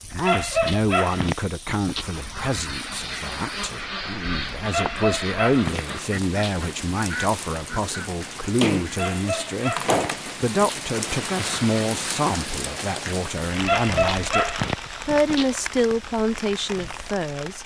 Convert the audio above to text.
As no one could account for the presence of that, and as it was the only thing there which might offer a possible clue to the mystery, the doctor took a small sample of that water and analysed it. Heard in a still plantation of firs,